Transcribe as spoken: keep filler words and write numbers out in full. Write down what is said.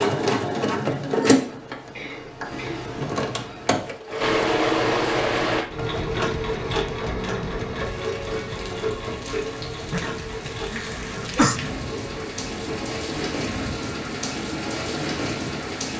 (no speech)